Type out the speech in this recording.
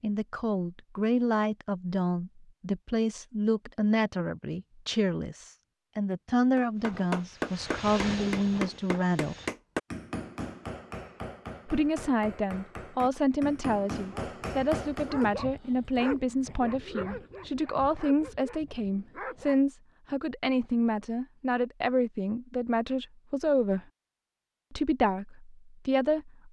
In the cold, grey light of dawn, the place looked unutterably cheerless, and the thunder of the guns was causing the windows to rattle. Putting aside, then, all sentimentality, let us look at the matter in a plain business point of view. She took all things as they came, since how could anything matter now that everything that mattered was over? To be dark. The other